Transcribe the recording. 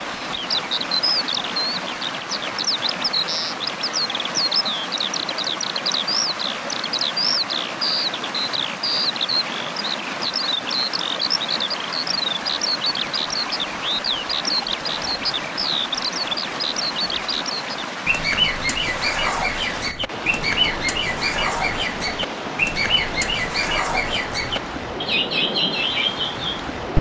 (no speech)